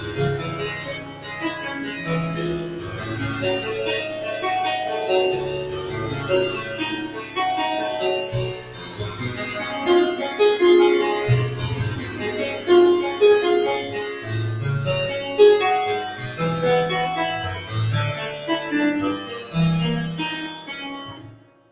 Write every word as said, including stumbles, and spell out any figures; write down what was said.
(no speech)